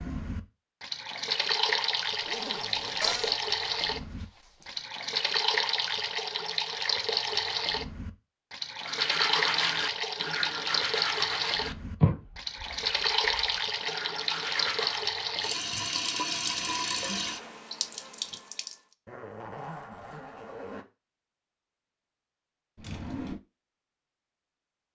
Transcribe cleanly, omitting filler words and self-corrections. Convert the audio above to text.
(no speech)